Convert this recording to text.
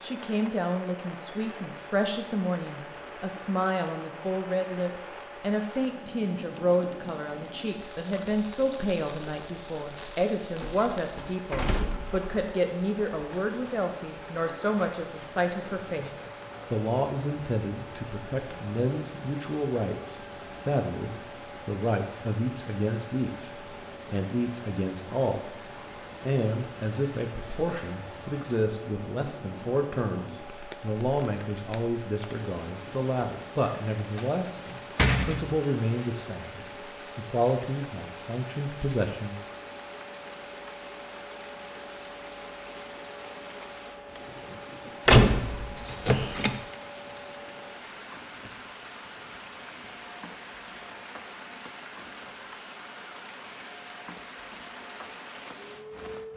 She came down looking sweet and fresh as the morning, a smile on the full red lips, and a faint tinge of rose color on the cheeks that had been so pale the night before. Egerton was at the depot, but could get neither a word with Elsie, nor so much as a sight of her face. The law is intended to protect men's mutual rights, that is, the rights of each against each, and each against all, and, as if a proportion could exist with less than 4 terms, the lawmakers always disregard the latter. But, nevertheless, the principle remained the same. Equality had sanctioned possession.